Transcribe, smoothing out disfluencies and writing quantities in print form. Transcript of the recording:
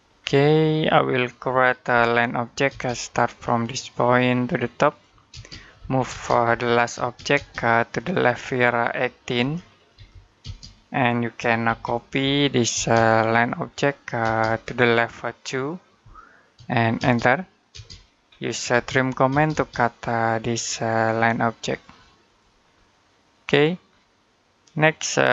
Okay, I will create a line object. Start from this point to the top. Move for the last object to the left here 18. And you can copy this line object to the left 2 and enter. Use trim command to cut this line object. Okay, next